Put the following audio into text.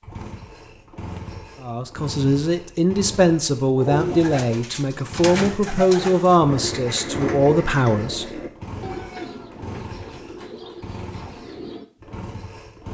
Ours considers it indispensable without delay to make a formal proposal of armistice to all the powers.